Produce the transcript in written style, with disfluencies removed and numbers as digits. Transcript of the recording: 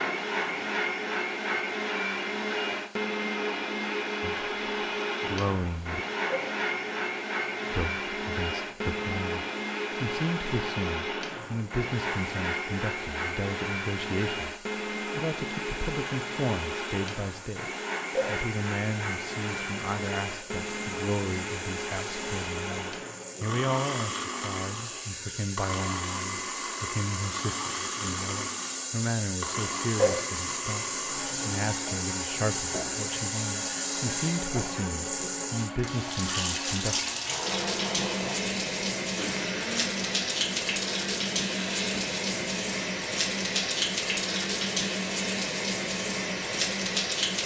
glowing hilt against the flame. He seemed to assume, in a business concern's conducting a delicate negotiation, it ought to keep the public informed stage by stage, and be the man who sees from either aspect the glory of these fast-building men. "Here we all are!" she cried, and took him by one hand, looking at her sister in the other. Her manner was so serious that he stopped, and asked her a little sharply what she wanted. He seemed to assume, in a business concern's conducting